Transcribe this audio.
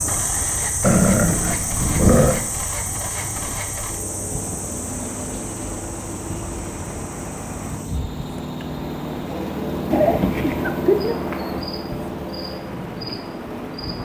(no speech)